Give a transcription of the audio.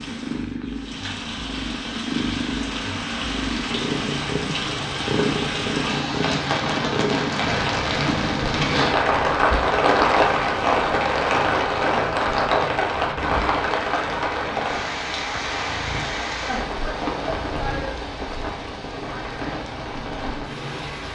(no speech)